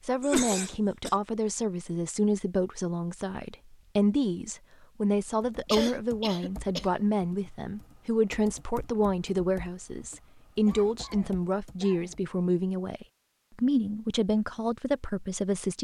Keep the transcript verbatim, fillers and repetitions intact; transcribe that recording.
Several men came up to offer their services as soon as the boat was alongside, and these, when they saw that the owner of the wines had brought men with them who would transport the wine to the warehouses, indulged in some rough jeers before moving away. A meeting which had been called for the purpose of assisting